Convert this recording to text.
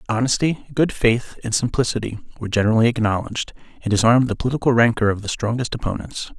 Honesty, good faith, and simplicity were generally acknowledged and disarmed the political rancor of the strongest opponents.